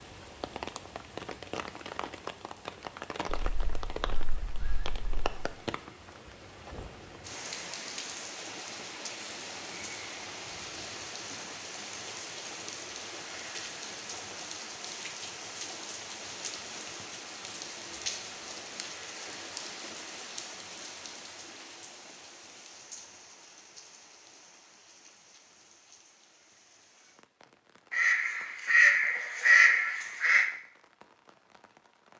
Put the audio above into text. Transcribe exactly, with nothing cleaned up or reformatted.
(no speech)